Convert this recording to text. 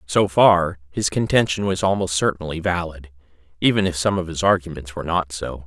So far, his contention was almost certainly valid, even if some of his arguments were not so.